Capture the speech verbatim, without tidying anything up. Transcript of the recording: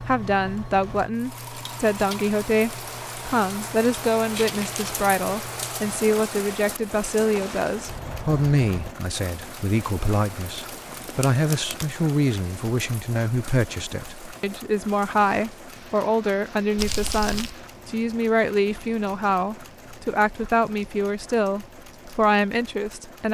Have done, thou glutton, said Don Quixote. Come, let us go and witness this bridal, and see what the rejected Basilio does. Pardon me, I said, with equal politeness, but I have a special reason for wishing to know who purchased it. It is more high, or older, underneath the sun. To use me rightly, few know how. To act without me, fewer still. For I am interest, and